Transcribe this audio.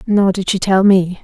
Nor did she tell me.